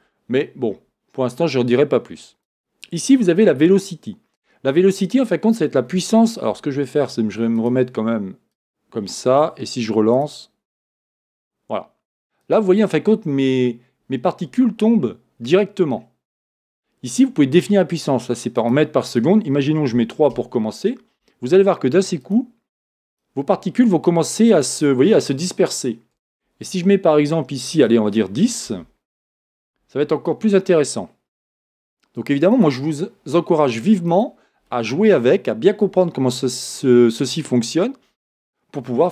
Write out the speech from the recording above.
Mais bon, pour l'instant, je n'en dirai pas plus. Ici, vous avez la Velocity. La Velocity, en fin de compte, ça va être la puissance. Alors, ce que je vais faire, c'est que je vais me remettre quand même comme ça. Et si je relance, voilà. Là, vous voyez, en fin de compte, mes particules tombent directement. Ici, vous pouvez définir la puissance. Là, c'est en mètres par seconde. Imaginons que je mets 3 pour commencer. Vous allez voir que d'un seul coup, vos particules vont commencer à se disperser. Et si je mets par exemple ici, allez, on va dire 10, ça va être encore plus intéressant. Donc évidemment, moi je vous encourage vivement à jouer avec, à bien comprendre comment ceci fonctionne, pour pouvoir